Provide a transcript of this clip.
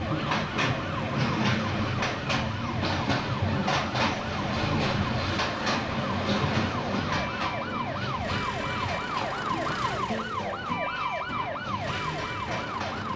(no speech)